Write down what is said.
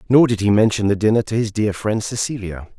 Nor did he mention the dinner to his dear friend Cecilia.